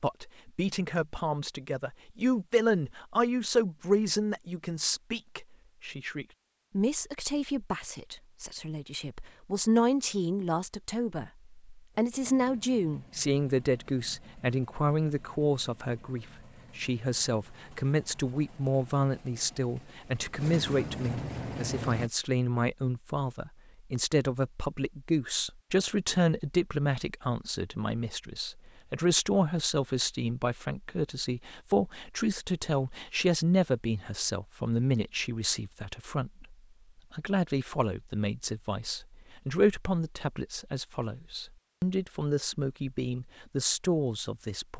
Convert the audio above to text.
But, beating her palms together, "You villain! Are you so brazen that you can speak?" she shrieked. "Miss Octavia Bassett," said her ladyship, "was 19 last October, and it is now June." Seeing the dead goose, and inquiring the cause of her grief, she herself commenced to weep more violently still, and to commiserate me, as if I had slain my own father, instead of a public goose. Just return a diplomatic answer to my mistress, and restore her self-esteem by frank courtesy, for, truth to tell, she has never been herself from the minute she received that affront. I gladly followed the maid's advice, and wrote upon the tablets as follows: "Descended from the smoky beam the stores of this